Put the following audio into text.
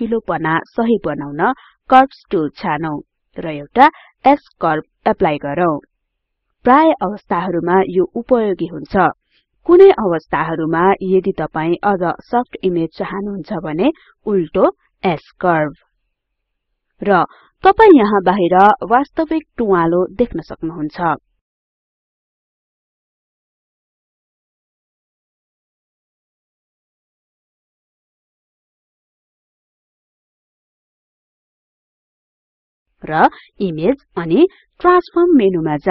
चहकिलोपना सही बनाउन curves tool छानौं र एउटा S कर्व एप्लाई गरौं प्राय अवस्थाहरुमा यो उपयोगी हुन्छ कुनै अवस्थाहरुमा यदि तपाई अझ सफ्ट इमेज चाहनुहुन्छ भने उल्टो S कर्व र तपाई यहाँ बाहिर वास्तविक टुवालो देख्न सक्नुहुन्छ र इमेज अनि ट्रान्सफर्म मेनुमा